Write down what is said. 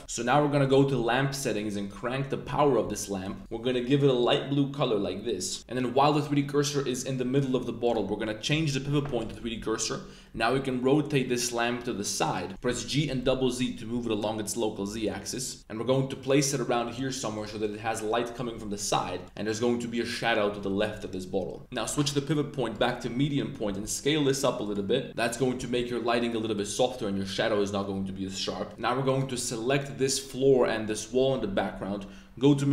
So now we're going to go to lamp settings and crank the power of this lamp. We're going to give it a light blue color like this. And then while the 3D cursor is in the middle of the bottle, we're going to change the pivot point to 3D cursor. Now we can rotate this lamp to the side. Press G and double Z to move it along its local Z axis. And we're going to place it around here somewhere so that it has light coming from the side. And there's going to be a shadow to the left of this bottle. Now switch the pivot point back to medium point and scale this up a little bit. That's going to make your lighting a little bit softer and your shadow is not going to be as sharp. Now we're going to select this floor and this wall in the background. Go to